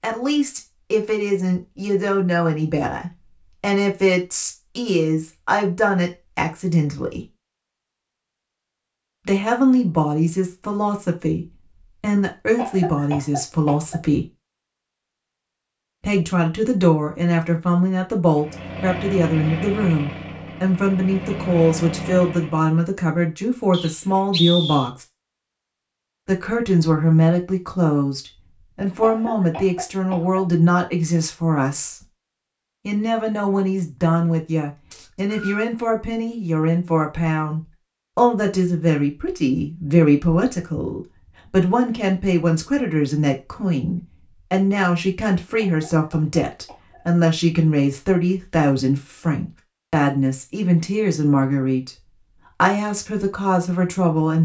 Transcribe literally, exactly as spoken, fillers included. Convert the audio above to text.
At least if it isn't, you don't know any better. And if it is, I've done it accidentally. The heavenly bodies is philosophy, and the earthly bodies is philosophy. Peg trotted to the door, and after fumbling at the bolt, crept to the other end of the room, and from beneath the coals which filled the bottom of the cupboard, drew forth a small deal box. The curtains were hermetically closed, and for a moment the external world did not exist for us. You never know when he's done with you, and if you're in for a penny, you're in for a pound. All that is very pretty, very poetical, but one can't pay one's creditors in that coin, and now she can't free herself from debt unless she can raise thirty thousand francs. Sadness, even tears in Marguerite. I asked her the cause of her trouble, and